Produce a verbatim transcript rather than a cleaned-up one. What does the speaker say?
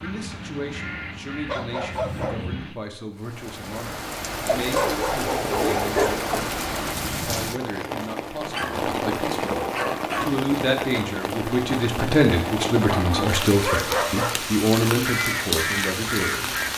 In this situation, surely the nation governed by so virtuous a monarch may whether it be not possible, like this one, to elude that danger with which it is pretended, which libertines are still threatened, the ornament of the court and of its order,